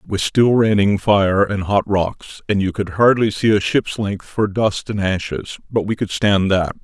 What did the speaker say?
with still raining fire and hot rocks, and you could hardly see a ship's length for dust and ashes, but we could stand that.